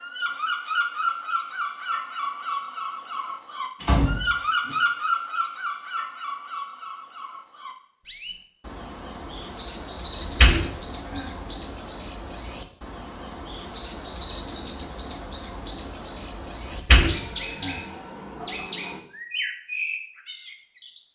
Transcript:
(no speech)